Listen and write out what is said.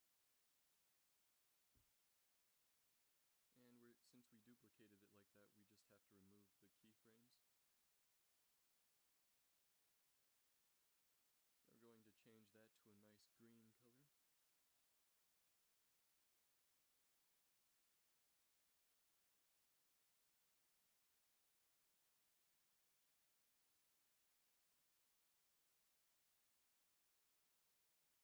And since we duplicated it like that, we just have to remove the keyframes. We're going to change that to a nice green color.